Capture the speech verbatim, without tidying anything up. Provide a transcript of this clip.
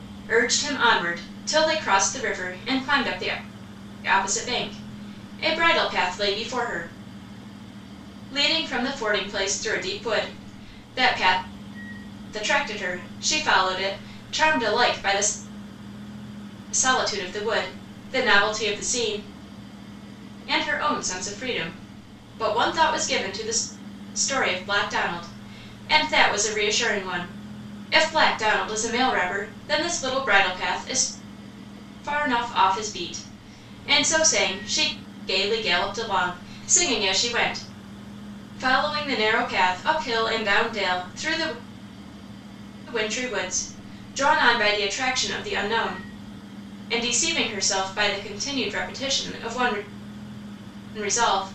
urged him onward till they crossed the river and climbed up the opposite bank. A bridle path lay before her, leading from the fording place through a deep wood. That path attracted her. She followed it, charmed alike by the solitude of the wood, the novelty of the scene, and her own sense of freedom. But one thought was given to the story of Black Donald, and that was a reassuring one. If Black Donald is a mail robber, then this little bridle path is far enough off his beat. And so saying, she gaily galloped along, singing as she went, following the narrow path up hill and down dale through the wintry woods, drawn on by the attraction of the unknown, and deceiving herself by the continued repetition of one resolve